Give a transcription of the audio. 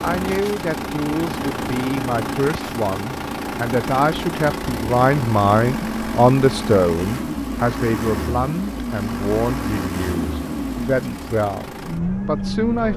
I knew that tools would be my first one, and that I should have to grind mine on the stone, as they were blunt and worn reviews very well. But soon I